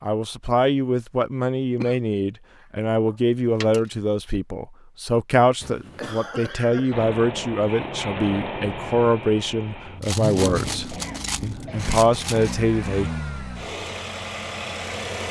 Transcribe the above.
I will supply you with what money you may need, and I will give you a letter to those people, so couched that what they tell you by virtue of it shall be a corroboration of my words. And paused meditatively.